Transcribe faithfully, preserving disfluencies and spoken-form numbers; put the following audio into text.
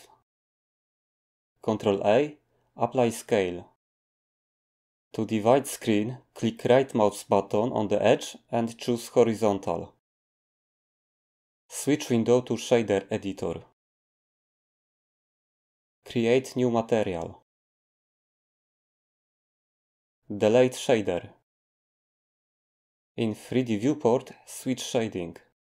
control A, apply scale. To divide screen, click right mouse button on the edge and choose horizontal. Switch window to shader editor. Create new material. Delete shader. In three D viewport, switch shading.